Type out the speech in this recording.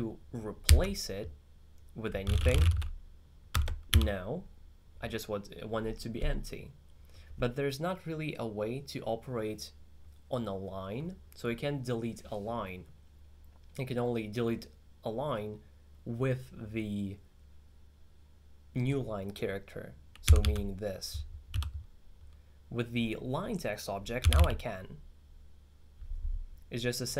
to replace it with anything? No, I just want it to be empty. But there's not really a way to operate on a line, so you can't delete a line. You can only delete a line with the new line character, so meaning this. With the line text object, now I can. It's just a